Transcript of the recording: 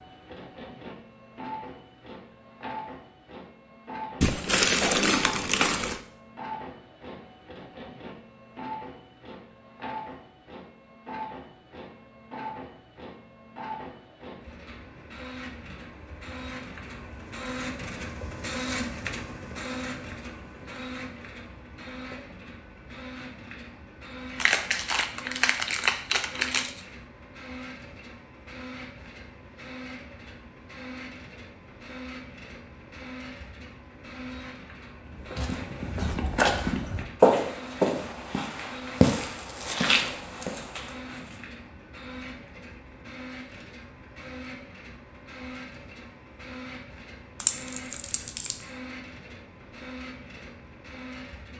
(no speech)